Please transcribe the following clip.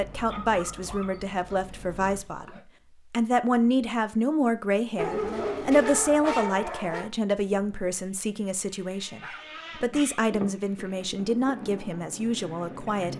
that Count Beist was rumored to have left for Wiesbaden, and that one need have no more gray hair, and of the sale of a light carriage and of a young person seeking a situation. But these items of information did not give him, as usual, a quiet,